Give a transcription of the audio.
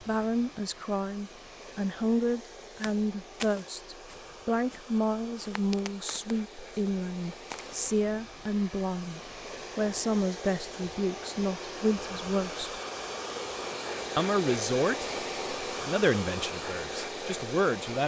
barren as crime, and hungered and thirst. Blank miles of moor sweep inland, sere and blind, where summer's best rebukes not winter's worst. Summer resort? Another invention of hers. Just words without